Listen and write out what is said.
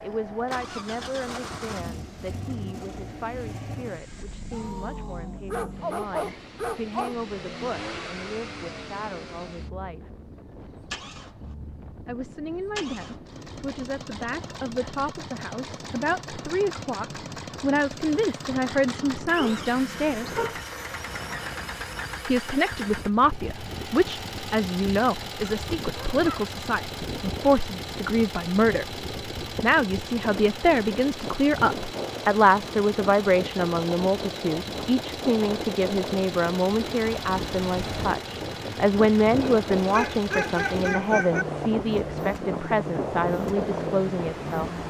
It was what I could never understand, that he, with his fiery spirit, which seemed much more impatient than mine, could hang over the bush and live with shadows all his life. I was sitting in my den, which is at the back of the top of the house, about 3 o'clock, when I was convinced that I heard some sounds downstairs. He is connected with the Mafia, which, as you know, is a secret political society, enforcing its degrees by murder. Now you see how the affair begins to clear up. At last there was a vibration among the multitude, each seeming to give his neighbor a momentary aspen-like touch, as when men who have been watching for something in the heavens see the expected presence silently disclosing itself.